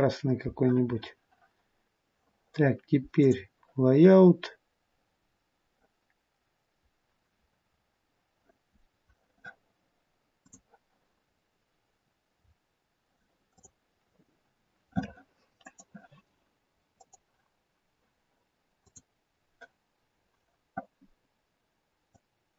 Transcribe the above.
красный какой-нибудь. Так, теперь layout.